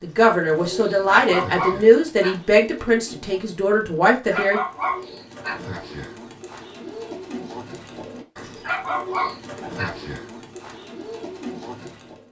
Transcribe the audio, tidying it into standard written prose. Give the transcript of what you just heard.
The governor was so delighted at the news that he begged the prince to take his daughter to wife that very.